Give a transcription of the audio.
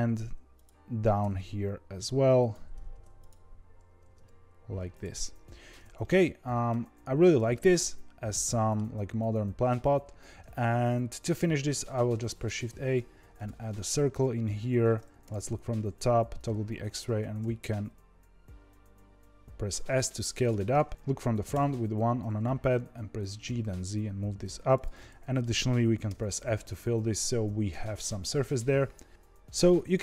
and down here as well, like this. Okay, I really like this as some like modern plant pot. And to finish this, I will just press Shift A and add a circle in here. Let's look from the top, toggle the X-ray, and we can press S to scale it up. Look from the front with 1 on a numpad and press G then Z and move this up. And additionally, we can press F to fill this so we have some surface there. So you